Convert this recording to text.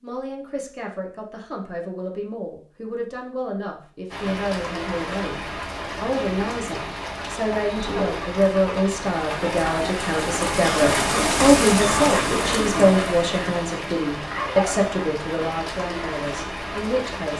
Molly and Chris Gaverick got the hump over Willoughby Moore, who would have done well enough if Giovanni had more money. Oh, Eliza. So there you went, the reverently styled the Dowager Countess of Gaverick, holding herself that she was going to wash her hands of Biddy, acceptable to the large landowners, in which case